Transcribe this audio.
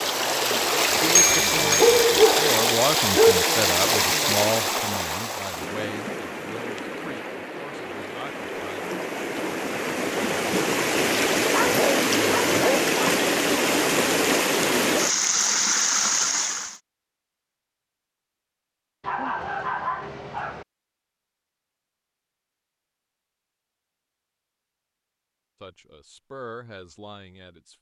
Or Washington set up with a small command. By the way, Willows Creek forcibly occupied. Such a spur has lying at its